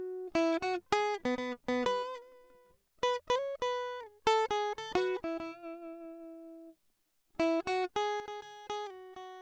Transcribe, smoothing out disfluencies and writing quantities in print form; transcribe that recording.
(no speech)